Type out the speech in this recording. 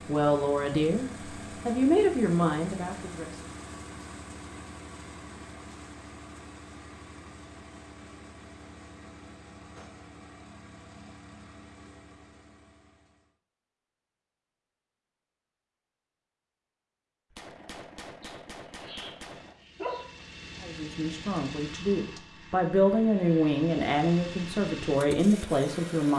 Well, Laura dear, have you made up your mind about the dress? Strongly to do by building a new wing and adding a conservatory in the place of your